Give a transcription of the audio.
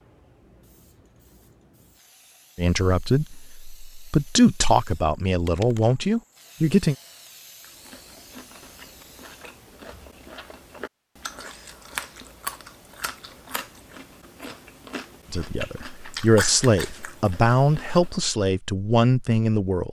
He interrupted. But do talk about me a little, won't you? You're getting... to the other. You're a slave, a bound, helpless slave to one thing in the world.